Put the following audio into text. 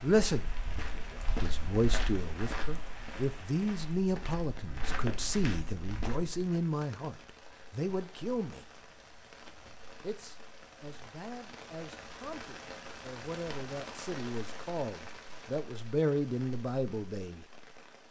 Listen, his voice to a whisper, if these Neapolitans could see the rejoicing in my heart, they would kill me. It's as bad as Pompeii, or whatever that city was called that was buried in the Bible Bay.